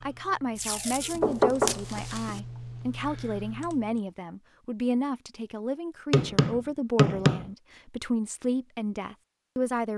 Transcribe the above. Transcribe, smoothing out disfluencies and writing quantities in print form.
I caught myself measuring the doses with my eye and calculating how many of them would be enough to take a living creature over the borderland between sleep and death. It was either